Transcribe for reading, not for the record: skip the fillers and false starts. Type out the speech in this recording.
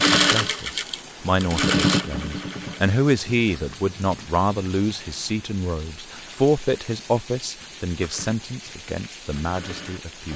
Doubtless, my naughty exclaimed, and who is he that would not rather lose his seat and robes, forfeit his office, than give sentence against the majesty of beauty?